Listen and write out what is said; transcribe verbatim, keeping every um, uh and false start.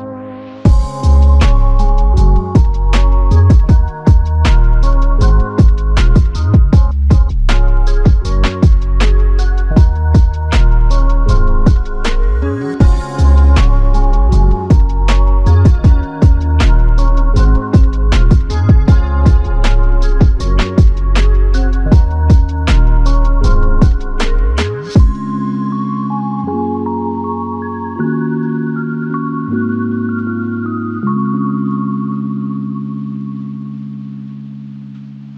(no speech)